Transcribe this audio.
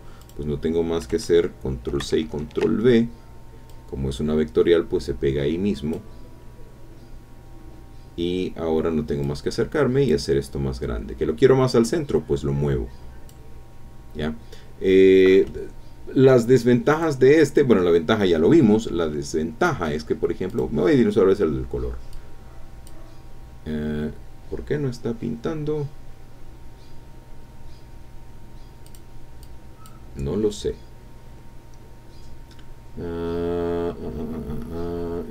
pues no tengo más que hacer control C y control V. Como es una vectorial, pues se pega ahí mismo. Y ahora no tengo más que acercarme y hacer esto más grande. ¿Que lo quiero más al centro? Pues lo muevo. ¿Ya? Las desventajas de bueno, la ventaja ya lo vimos. La desventaja es que, por ejemplo, me voy a ir otra vez al del color. ¿Por qué no está pintando? No lo sé.